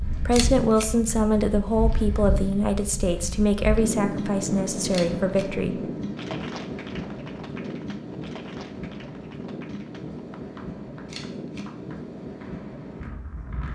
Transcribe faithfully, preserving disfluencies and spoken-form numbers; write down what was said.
President Wilson summoned the whole people of the United States to make every sacrifice necessary for victory.